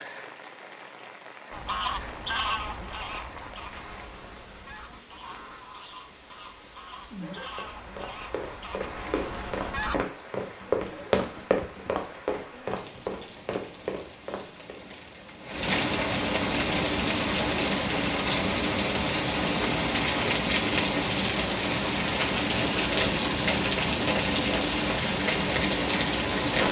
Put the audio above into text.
(no speech)